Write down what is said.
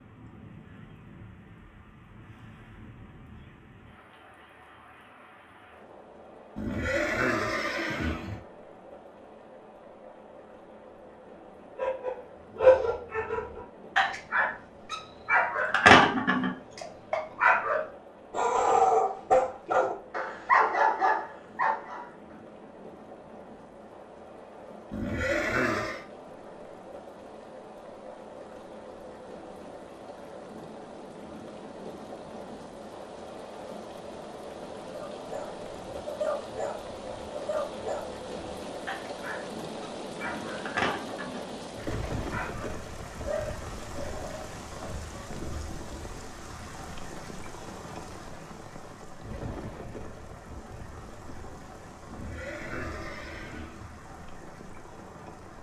(no speech)